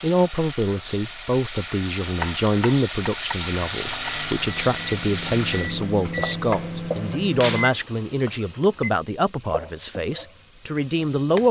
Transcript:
In all probability, both of these young men joined in the production of the novel, which attracted the attention of Sir Walter Scott. Indeed, all the masculine energy of look about the upper part of his face to redeem the lower